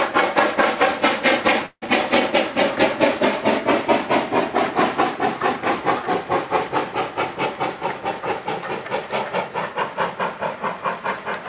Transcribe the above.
(no speech)